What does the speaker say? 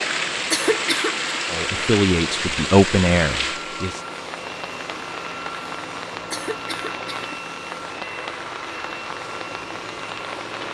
affiliates with the open air.